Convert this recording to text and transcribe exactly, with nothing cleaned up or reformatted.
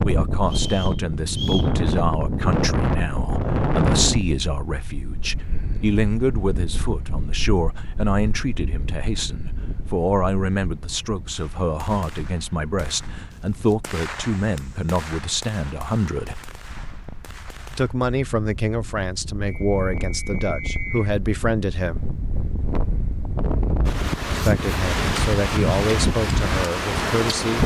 We are cast out, and this boat is our country now, and the sea is our refuge." He lingered with his foot on the shore, and I entreated him to hasten, for I remembered the strokes of her heart against my breast, and thought that two men could not withstand a hundred. Took money from the King of France to make war against the Dutch, who had befriended him. Respected him, so that he always spoke to her with courtesy